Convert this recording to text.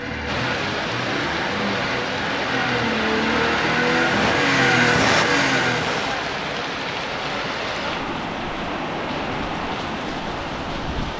(no speech)